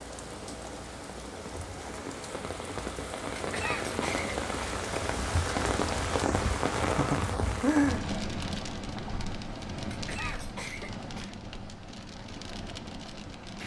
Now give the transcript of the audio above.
(no speech)